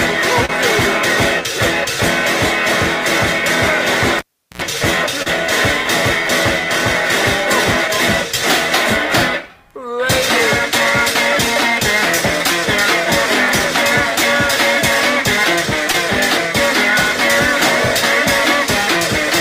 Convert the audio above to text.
(no speech)